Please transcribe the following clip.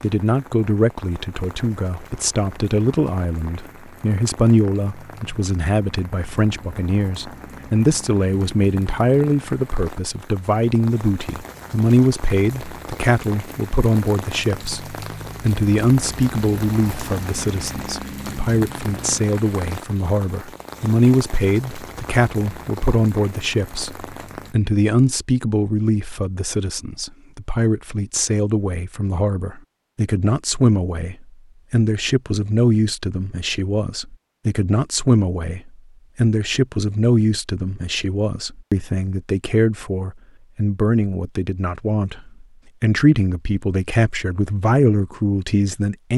They did not go directly to Tortuga, but stopped at a little island near Hispaniola, which was inhabited by French buccaneers, and this delay was made entirely for the purpose of dividing the booty. The money was paid, the cattle were put on board the ships, and to the unspeakable relief of the citizens, the pirate fleet sailed away from the harbor. The money was paid, the cattle were put on board the ships, and to the unspeakable relief of the citizens, the pirate fleet sailed away from the harbor. They could not swim away, and their ship was of no use to them as she was. They could not swim away, and their ship was of no use to them as she was. Everything that they cared for, and burning what they did not want, and treating the people they captured with viler cruelties than any